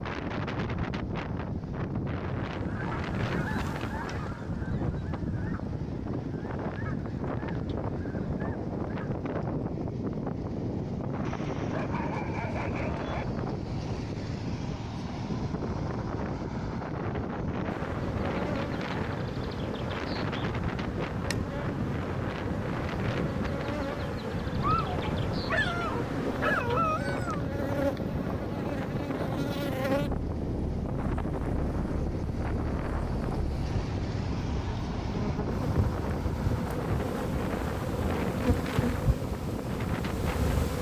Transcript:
(no speech)